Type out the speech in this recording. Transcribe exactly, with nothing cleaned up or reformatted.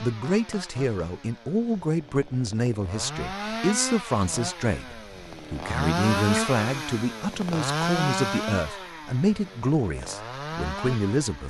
The greatest hero in all Great Britain's naval history is Sir Francis Drake, who carried England's flag to the uttermost corners of the earth and made it glorious when Queen Elizabeth